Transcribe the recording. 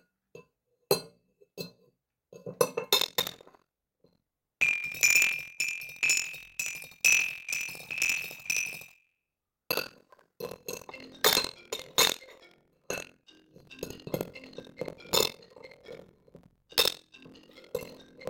(no speech)